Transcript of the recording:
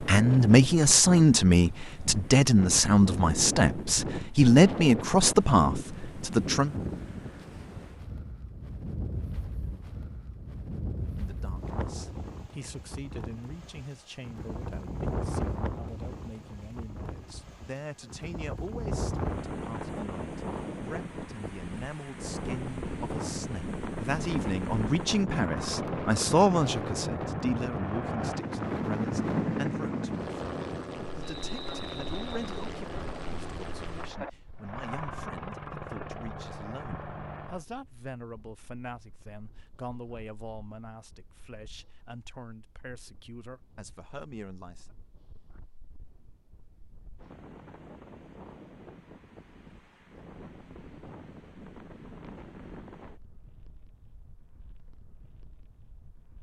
and, making a sign to me to deaden the sound of my steps, he led me across the path to the trunk. In the darkness, he succeeded in reaching his chamber without being seen or without making any noise. There, Titania always stood to pass the night, wrapped in the enamelled skin of a snake. That evening, on reaching Paris, I saw Monsieur Cassette, dealer in walking sticks and umbrellas, and wrote to my friend. The detective had already occupied his observation when my young friend had thought to reach it alone. Has that venerable fanatic, then, gone the way of all monastic flesh and turned persecutor? As for Hermia and Lysa,